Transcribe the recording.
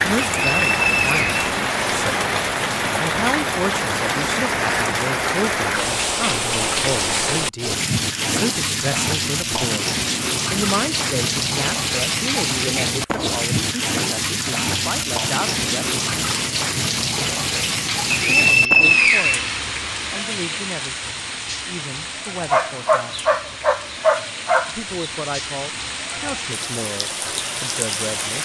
Most valuable clients, said the doctor. And how unfortunate that we should have happened to have told them that our son was always so dear, so distressing for the poor. In the mind state, it's natural that you may be remembered for quality teaching methods which you quite left out of the repertoire. Family was spoiled, and believed in everything, even the weather forecast. People with what I call housemaid's morals, observed Reginald.